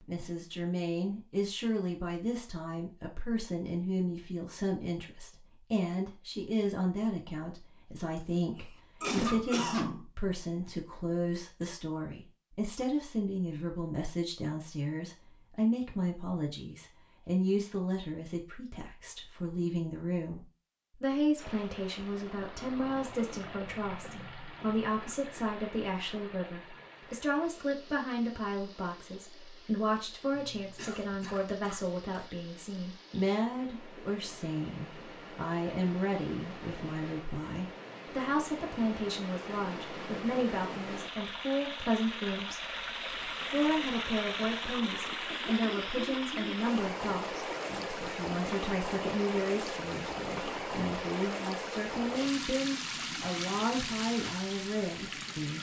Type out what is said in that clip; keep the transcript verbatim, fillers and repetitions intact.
Missus Germaine is surely by this time a person in whom you feel some interest, and she is on that account, as I think, the fittest person to close the story. Instead of sending a verbal message downstairs, I make my apologies, and use the letter as a pretext for leaving the room. The Hayes plantation was about ten miles distant from Charleston, on the opposite side of the Ashley River. Estralla slipped behind a pile of boxes and watched for a chance to get on board the vessel without being seen. Mad or sane, I am ready with my reply. The house at the plantation was large, with many balconies and cool, pleasant rooms. Flora had a pair of white ponies, and there were pigeons and a number of dogs. For once or twice look at me very seriously, and we have certainly been a long time out of the room.